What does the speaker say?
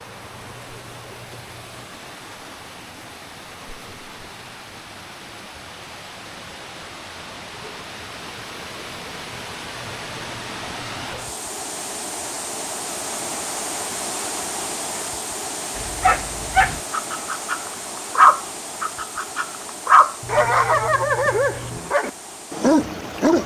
(no speech)